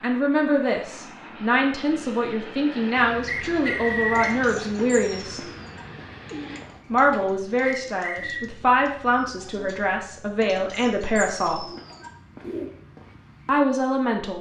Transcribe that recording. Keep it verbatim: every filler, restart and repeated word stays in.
And remember this, nine-tenths of what you're thinking now is purely overwrought nerves and weariness. Marvel was very stylish, with five flounces to her dress, a veil, and a parasol. I was elemental.